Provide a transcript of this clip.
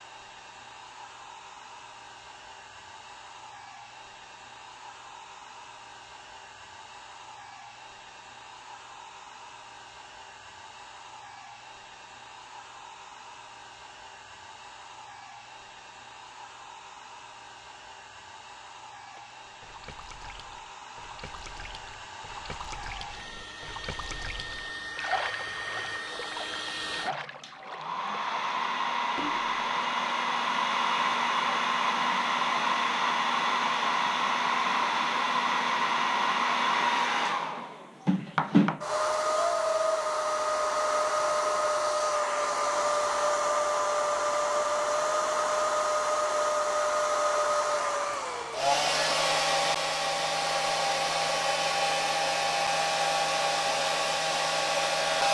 (no speech)